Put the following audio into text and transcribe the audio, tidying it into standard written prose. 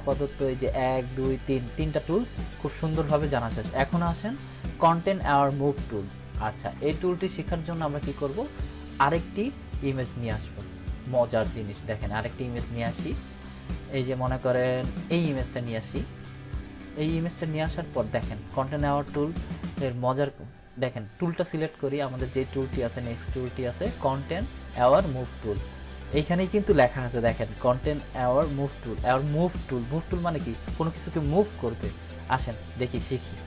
আপাতত এই যে 1 2 3 তিনটা টুল খুব সুন্দরভাবে জানা শেষ। এখন আসেন কন্টেন্ট আর মুভ টুল। আচ্ছা, এই টুলটি শেখার জন্য আমরা কি করব, আরেকটি ইমেজ নিয়ে আসব। মজার জিনিস দেখেন, আরেকটি ইমেজ নিয়ে আসি। এই যে মনে করেন এই ইমেজটা নিয়ে আসি। এই ইমেজটা নিয়ে আসার পর দেখেন কন্টেন্ট আওয়ার টুল এর মজার, দেখেন টুলটা সিলেক্ট করি। আমাদের যে টুলটি আছে, নেক্সট টুলটি আছে কন্টেন্ট আওয়ার মুভ টুল। এইখানেই কিন্তু লেখা আছে দেখেন content hour move tool. Move tool মানে কি, কোনো কিছুকে মুভ করবে। আসেন দেখি শিখি।